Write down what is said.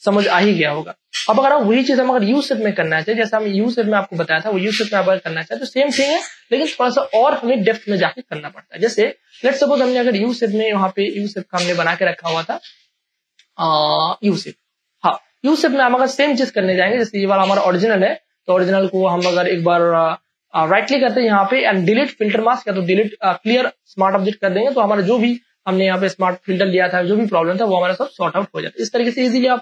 समझ आ ही गया होगा। अब अगर आप वही चीज हम अगर यूज सेट में करना चाहे, जैसे हम यूज सेट में आपको बताया था, वो यूज सेट में अगर करना चाहे तो सेम थिंग है, लेकिन थोड़ा सा और हमें डेप्थ में जाके करना पड़ता है। जैसे लेट्स सपोज हमने अगर यूज सेट में वहां पे यूज सेट का हमने बना के रखा हुआ था यूज सेट, हाँ यूज सेट में हम अगर सेम चीज करने जाएंगे, जैसे ये वाला हमारा ओरिजिनल है, तो ओरिजिनल को हम अगर एक बार राइट क्लिक करते हैं यहाँ पे एंड डिलीट फिल्टर मास्क या तो डिलीट क्लियर स्मार्ट ऑब्जेक्ट कर देंगे, तो हमारा जो भी हमने यहाँ पे स्मार्ट फिल्टर लिया था, जो भी प्रॉब्लम था वो हमारा सब सॉर्ट आउट हो जाता है। इस तरीके से इजीली आप